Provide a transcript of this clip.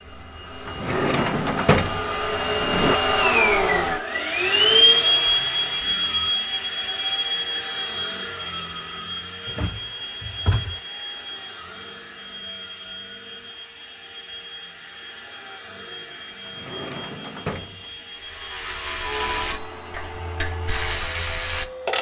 (no speech)